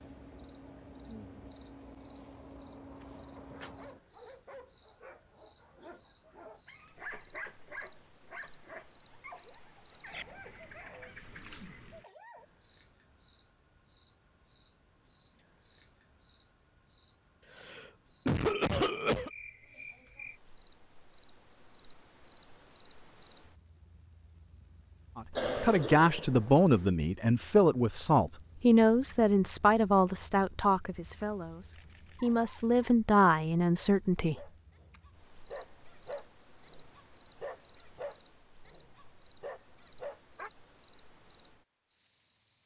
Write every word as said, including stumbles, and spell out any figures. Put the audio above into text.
Cut a gash to the bone of the meat and fill it with salt. He knows that in spite of all the stout talk of his fellows, he must live and die in uncertainty.